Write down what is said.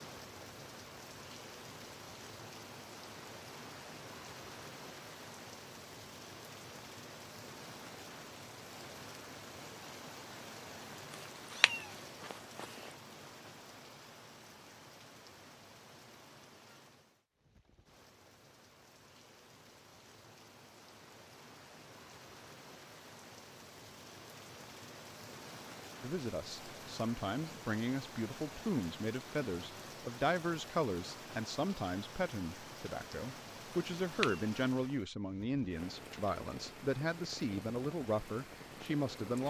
Visit us, sometimes bringing us beautiful plumes made of feathers of divers colors, and sometimes petun tobacco, which is a herb in general use among the Indians of islands that had the sea been a little rougher, she must have been lost.